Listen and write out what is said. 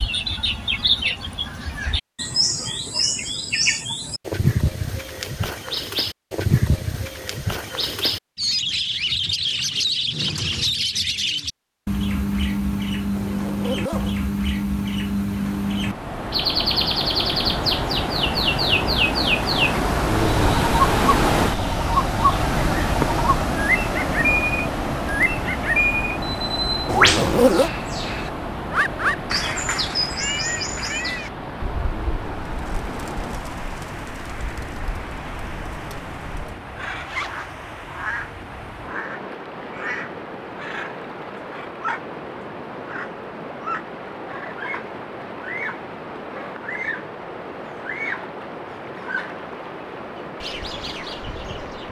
(no speech)